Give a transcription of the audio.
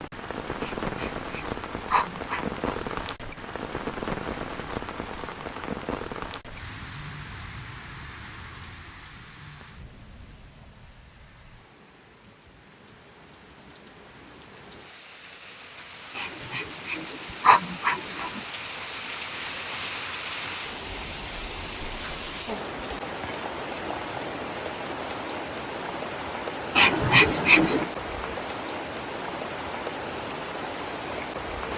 (no speech)